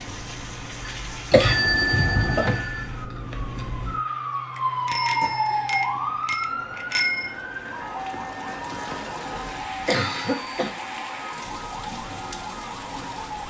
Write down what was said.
(no speech)